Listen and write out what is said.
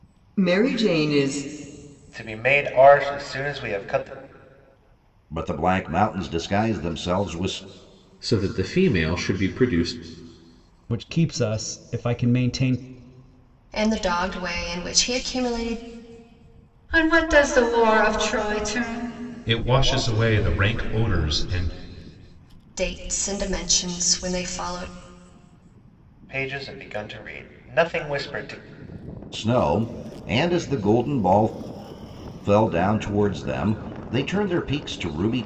Mary Jane is... to be made ours as soon as we have cut the... But the Black Mountains disguise themselves with... so that the female should be produced... which keeps us, if I can maintain... and the dogged way in which he accumulated... On what does the war of Troy turn? It washes away the rank odors and... dates and dimensions when they followed... pages and begun to read. Nothing whispered to... snow, and as the golden ball fell down towards them, they turned their peaks to ruby